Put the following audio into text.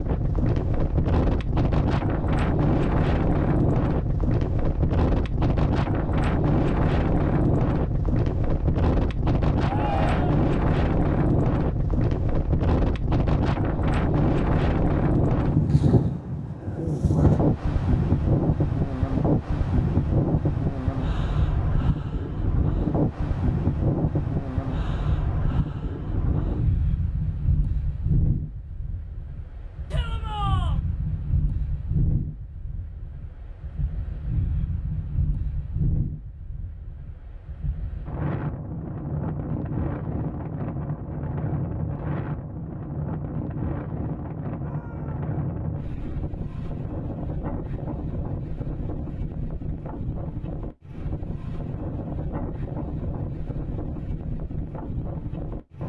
(no speech)